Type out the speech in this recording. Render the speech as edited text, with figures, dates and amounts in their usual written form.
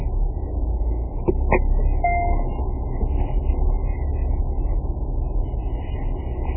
(no speech)